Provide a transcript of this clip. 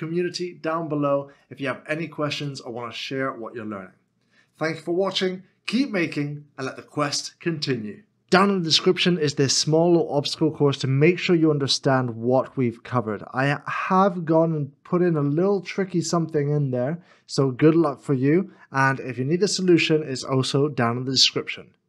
community down below if you have any questions or want to share what you're learning. Thank you for watching, keep making, and let the quest continue. Down in the description is this small little obstacle course to make sure you understand what we've covered. I have gone and put in a little tricky something in there, so good luck for you. And if you need a solution, it's also down in the description.